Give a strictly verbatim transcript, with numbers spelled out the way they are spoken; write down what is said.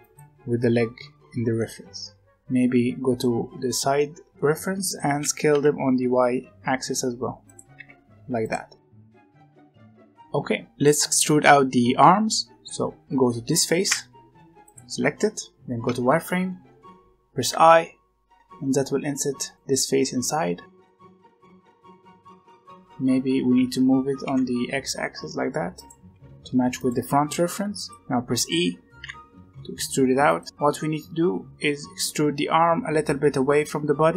with the leg in the reference. Maybe go to the side reference and scale them on the Y axis as well, like that. Okay, let's extrude out the arms. So go to this face, select it, then go to wireframe, press I, and that will insert this face inside. Maybe we need to move it on the X axis like that to match with the front reference. Now press E to extrude it out. What we need to do is extrude the arm a little bit away from the body.